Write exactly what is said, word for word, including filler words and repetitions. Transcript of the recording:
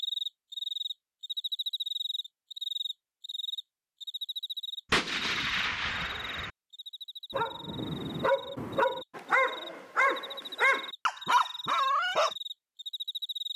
(no speech)